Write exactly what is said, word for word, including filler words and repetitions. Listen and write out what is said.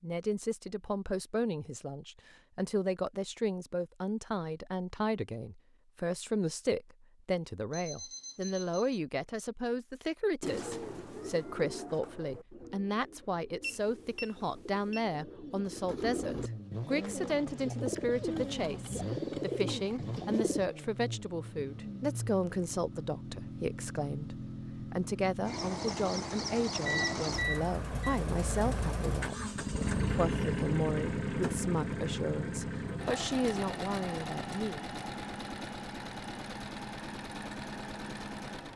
Ned insisted upon postponing his lunch until they got their strings both untied and tied again, first from the stick, then to the rail. "Then the lower you get, I suppose, the thicker it is," said Chris thoughtfully. "And that's why it's so thick and hot down there on the salt desert." Griggs had entered into the spirit of the chase, the fishing, and the search for vegetable food. "Let's go and consult the doctor," he exclaimed. And together Uncle John and Ajo went below. "I myself have the right," quoth little Maury with smug assurance, "but she is not worrying about me."